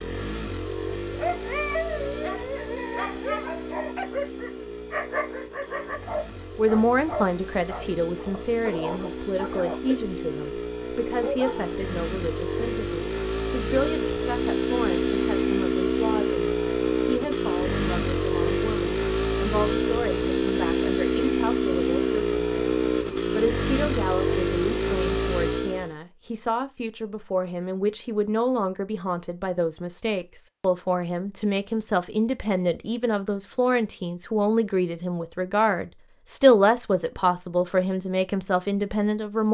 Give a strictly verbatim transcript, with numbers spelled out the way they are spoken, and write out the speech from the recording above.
were the more inclined to credit Tito with sincerity in his political adhesion to them, because he affected no religious sympathy. His brilliant success at Florence had kept some ugly flaws in him. He had fallen in love with the wrong woman, and Baldassare had come back under incalculable circumstances. But as Tito galloped with a loose rein towards Siena, he saw a future before him in which he would no longer be haunted by those mistakes. For him to make himself independent even of those Florentines who only greeted him with regard. Still less was it possible for him to make himself independent of Romola.